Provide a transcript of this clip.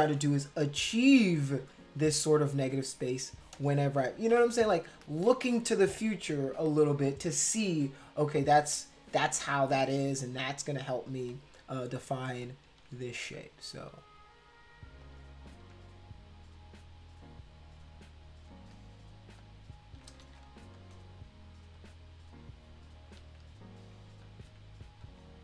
to do is achieve this sort of negative space whenever I, you know what I'm saying? Like looking to the future a little bit to see, okay, that's how that is, and that's going to help me define this shape. So